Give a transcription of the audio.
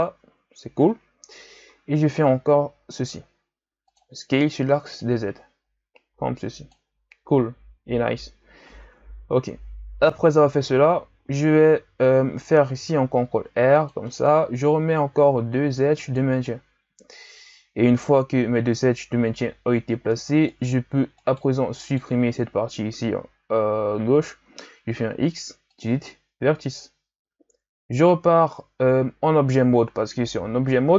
c'est cool. Et je fais encore ceci. Scale sur l'axe des Z. Comme ceci. Cool et nice. Ok. Après avoir fait cela, je vais faire ici un CTRL R comme ça. Je remets encore 2 edges de maintien. Et une fois que mes 2 edges de maintien ont été placés, je peux à présent supprimer cette partie ici gauche. Je fais un X, edit, vertice. Je repars en objet mode parce que c'est un objet mode.